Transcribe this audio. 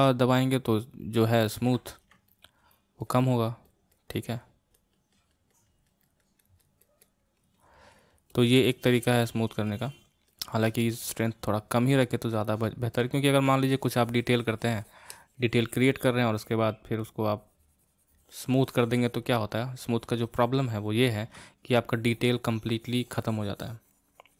दबाएंगे तो जो है स्मूथ वो कम होगा। ठीक है, तो ये एक तरीका है स्मूथ करने का। हालांकि स्ट्रेंथ थोड़ा कम ही रखे तो ज़्यादा बेहतर, क्योंकि अगर मान लीजिए कुछ आप डिटेल करते हैं, डिटेल क्रिएट कर रहे हैं और उसके बाद फिर उसको आप स्मूथ कर देंगे तो क्या होता है, स्मूथ का जो प्रॉब्लम है वो ये है कि आपका डिटेल कम्प्लीटली ख़त्म हो जाता है।